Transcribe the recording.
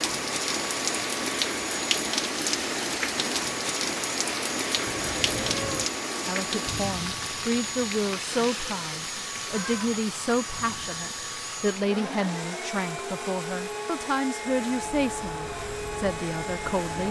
Delicate form breathed a will so proud, a dignity so passionate, that Lady Henry shrank before her. "Several times heard you say so," said the other coldly.